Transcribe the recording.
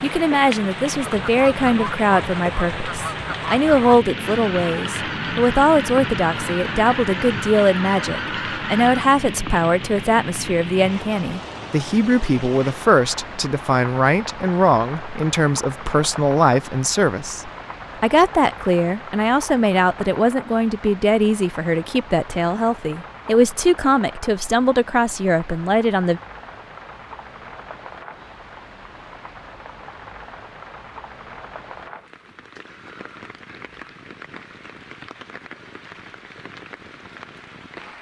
You can imagine that this was the very kind of crowd for my purpose. I knew of old its little ways, but with all its orthodoxy, it dabbled a good deal in magic, and owed half its power to its atmosphere of the uncanny. The Hebrew people were the first to define right and wrong in terms of personal life and service. I got that clear, and I also made out that it wasn't going to be dead easy for her to keep that tale healthy. It was too comic to have stumbled across Europe and lighted on the